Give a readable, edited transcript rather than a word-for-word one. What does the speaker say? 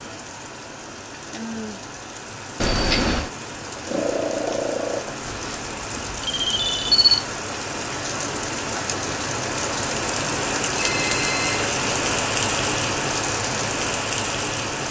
(no speech)